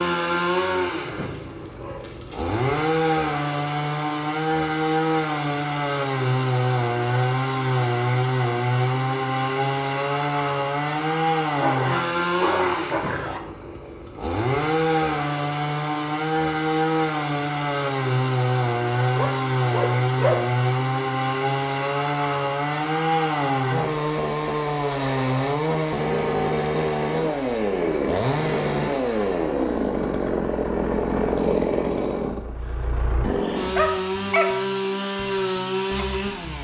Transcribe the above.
(no speech)